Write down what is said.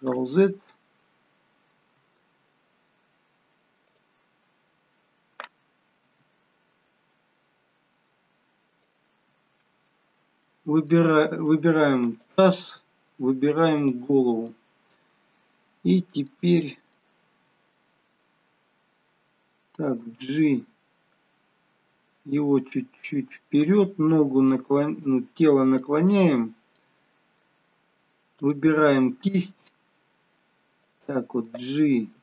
close it. Выбираем таз, выбираем голову. И теперь так, G, его чуть-чуть вперед, ногу тело наклоняем, выбираем кисть, так вот G